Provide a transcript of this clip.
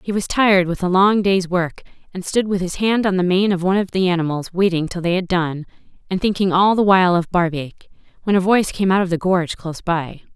He was tired with a long day's work, and stood with his hand on the mane of one of the animals, waiting till they had done, and thinking all the while of Barbaik, when a voice came out of the gorge close by.